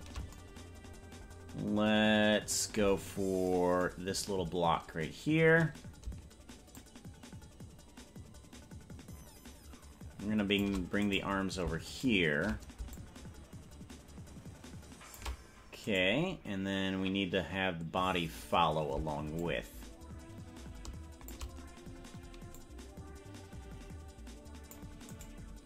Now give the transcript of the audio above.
Let's go for this little block right here. I'm gonna bring the arms over here. Okay, and then we need to have the body follow along with.